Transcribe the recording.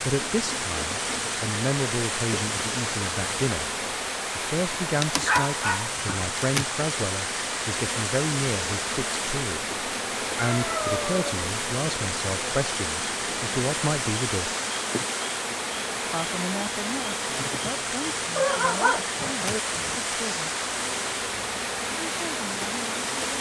But at this time, on the memorable occasion of the eating of that dinner, it first began to strike me that my friend Crasweller was getting very near his fixed period, and it occurred to me to ask myself questions as to what might be the difference. Often enough enough, but